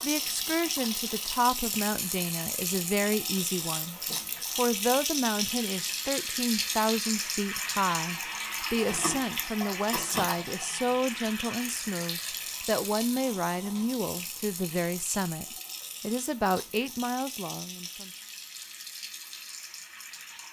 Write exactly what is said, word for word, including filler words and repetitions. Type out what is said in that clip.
The excursion to the top of Mount Dana is a very easy one, for though the mountain is thirteen thousand feet high, the ascent from the west side is so gentle and smooth that one may ride a mule through the very summit. It is about eight miles long and from